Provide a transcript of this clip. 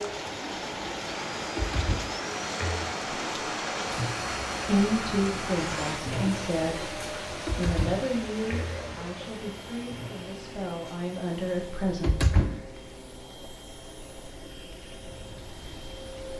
Came to Princess and said, "In another year I shall be free from the spell I am under at present."